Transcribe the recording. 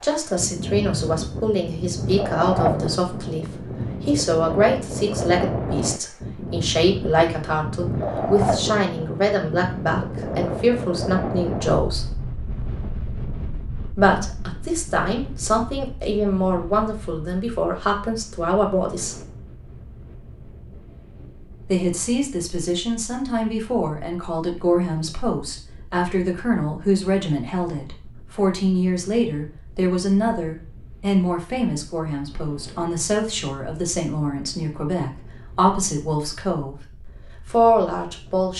Just as Citrinus was pulling his beak out of the soft cliff, he saw a great six-legged beast, in shape like a turtle, with shining red and black back and fearful snapping jaws. But at this time, something even more wonderful than before happens to our bodies. They had seized this position some time before and called it Gorham's Post, after the colonel whose regiment held it. 14 years later, there was another and more famous Gorham's Post on the south shore of the St. Lawrence near Quebec, opposite Wolfe's Cove. 4 large ball